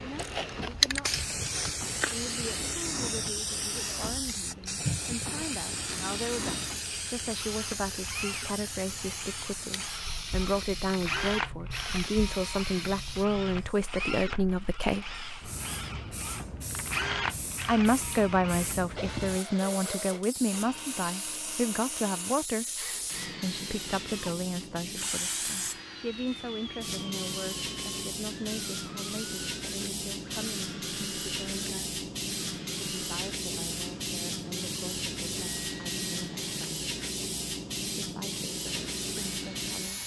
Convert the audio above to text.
Just as she was about to speak, Haddock raised his stick quickly and brought it down with great force, and Dean saw something black whirl and twist at the opening of the cave. I must go by myself if there is no one to go with me, mustn't I? We've got to have water. And she picked up the gully and started for the spring. She had been so interested in her work that she had not noticed how late it was getting until coming to the very night. She desired to lie there and the course of the night.